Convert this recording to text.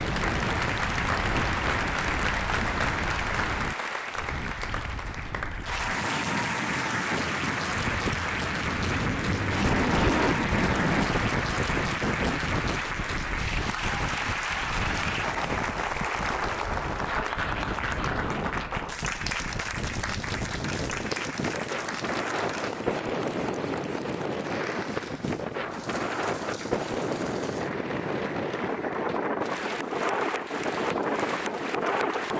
(no speech)